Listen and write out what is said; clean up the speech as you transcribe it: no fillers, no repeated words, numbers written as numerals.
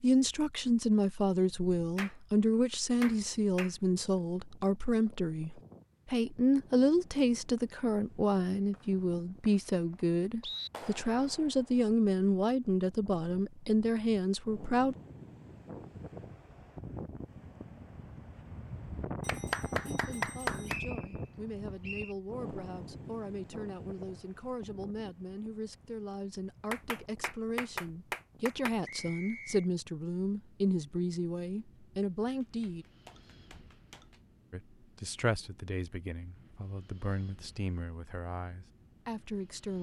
The instructions in my father's will, under which Sandy Seal has been sold, are peremptory. Peyton, a little taste of the currant wine, if you will be so good. The trousers of the young men widened at the bottom, and their hands were proud. Joy. We may have a naval war, perhaps, or I may turn out one of those incorrigible madmen who risk their lives in Arctic exploration. Get your hat, son, said Mr. Bloom, in his breezy way, and a blank deed. Distressed at the day's beginning, followed the Bournemouth steamer with her eyes. After external